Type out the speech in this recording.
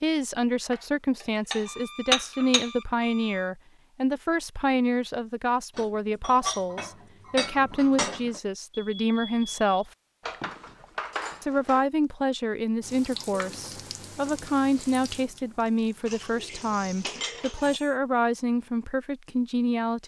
His, under such circumstances, is the destiny of the pioneer, and the first pioneers of the gospel were the apostles. Their captain was Jesus, the Redeemer himself. A reviving pleasure in this intercourse, of a kind now tasted by me for the first time, the pleasure arising from perfect congeniality